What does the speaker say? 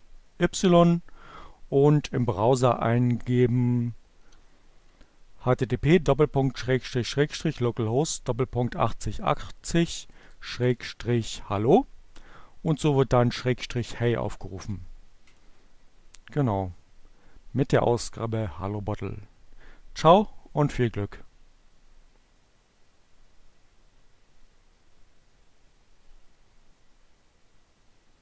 y und im Browser eingeben http://localhost:8080/hallo und so wird dann /hey aufgerufen. Genau. Mit der Ausgabe Hallo Bottle. Ciao und viel Glück!